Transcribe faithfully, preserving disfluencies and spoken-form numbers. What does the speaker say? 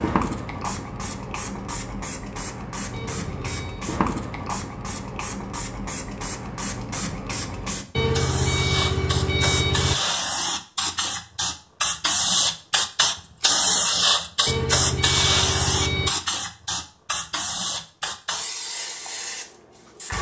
(no speech)